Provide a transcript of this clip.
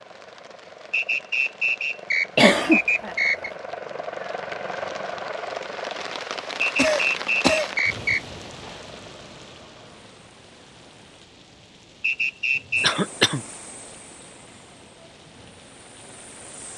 (no speech)